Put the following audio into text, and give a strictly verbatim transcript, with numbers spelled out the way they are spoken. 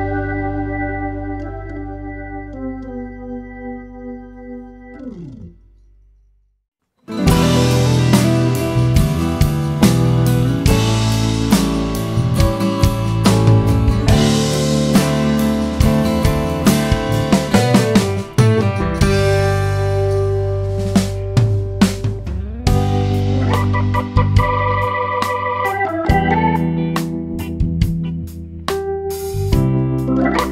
(no speech)